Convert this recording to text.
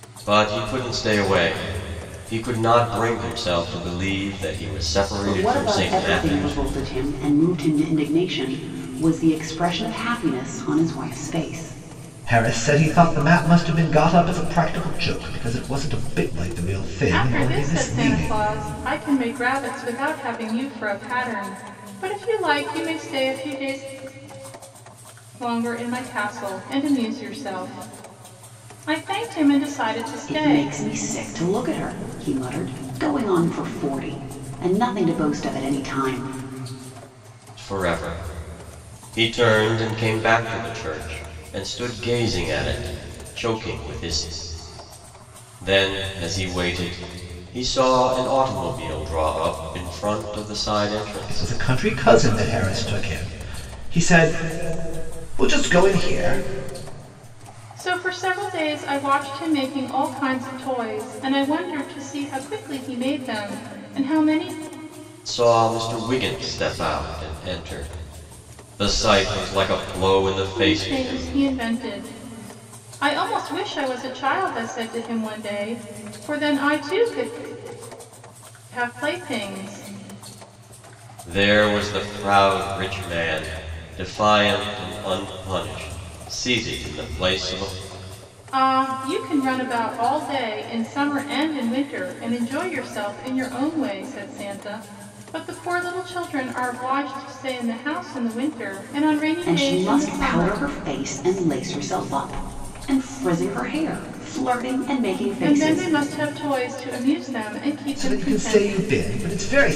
But he couldn't stay away. He could not bring himself to believe that he was separated from St. Matthew. What about everything revolted him and moved him to indignation was the expression of happiness on his wife's face. Harris said he thought the map must have been got up as a practical joke because it wasn't a bit like the real thing. After this, said Santa Claus, I can make rabbits without having you for a pattern. But if you like, you may stay a few days longer in my castle and amuse yourself. I thanked him and decided to stay. It makes me sick to look at her, he muttered, going on for 40, and nothing to boast of at any time. Forever. He turned and came back to the church, and stood gazing at it, choking with his... Then, as he waited, he saw an automobile draw up in front of the side entrance. It was a country cousin that Harris took him. He said, "We'll just go in here." So for several days I watched him making all kinds of toys, and I wondered to see how quickly he made them, and how many... Saw Mr. Wiggins step out and enter. The sight was like a blow in the face to him. He invented. I almost wish I was a child, I said to him one day, for then I too could have playthings. There was the proud rich man, defiant and unpunished, seated in the place of a... you can run about all day, in summer and in winter, and enjoy yourself in your own way, said Santa. But the poor little children are obliged to stay in the house in the winter, and on rainy days in the summer. And she must powder her face and lace herself up, and frizzing her hair, flirting and making faces. And then they must have toys to amuse them and keep them content. So that you can say you've been, but it's very